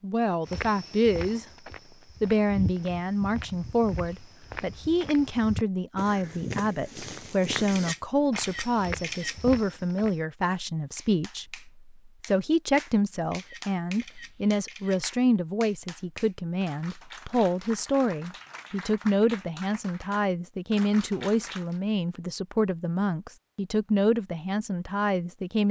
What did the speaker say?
"Well, the fact is," the Baron began, marching forward; but he encountered the eye of the Abbot, where shone a cold surprise at this over familiar fashion of speech. So he checked himself, and, in as restrained a voice as he could command, told his story. He took note of the handsome tithes that came in to Oyster le Main for the support of the monks.